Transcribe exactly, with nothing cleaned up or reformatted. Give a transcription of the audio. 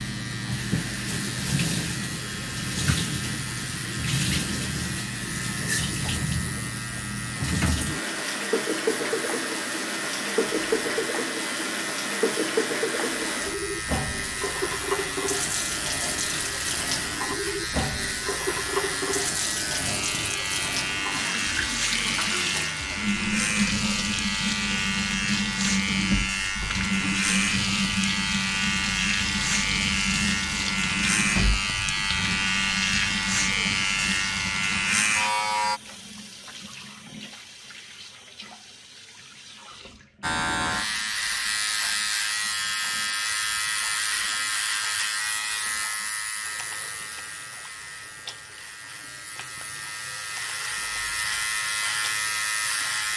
(no speech)